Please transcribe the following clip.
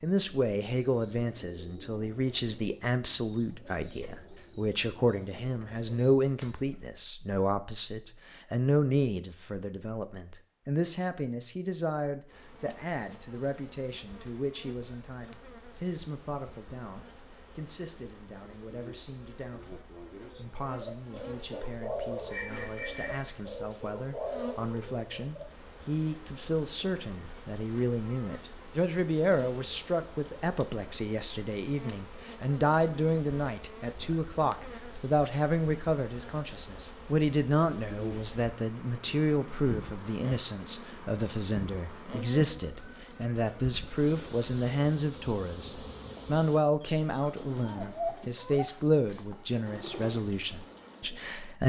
In this way, Hegel advances until he reaches the absolute idea, which, according to him, has no incompleteness, no opposite, and no need of further development. And this happiness he desired to add to the reputation to which he was entitled. His methodical doubt consisted in doubting whatever seemed doubtful, in pausing with each apparent piece of knowledge to ask himself whether, on reflection, he could feel certain that he really knew it. Judge Ribeiro was struck with apoplexy yesterday evening, and died during the night at 2 o'clock without having recovered his consciousness. What he did not know was that the material proof of the innocence of the fazender existed, and that this proof was in the hands of Torres. Manuel came out alone. His face glowed with generous resolution.